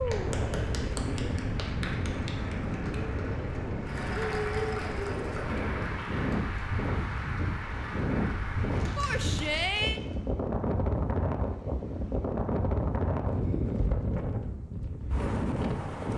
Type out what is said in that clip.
(no speech)